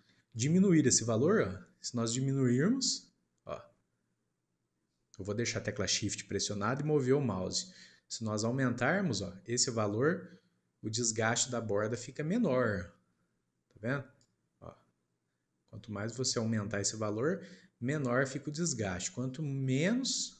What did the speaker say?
diminuir esse valor, ó, se nós diminuirmos, ó, eu vou deixar a tecla Shift pressionada e mover o mouse. Se nós aumentarmos, ó, esse valor, o desgaste da borda fica menor. Tá vendo? Ó, quanto mais você aumentar esse valor, menor fica o desgaste. Quanto menos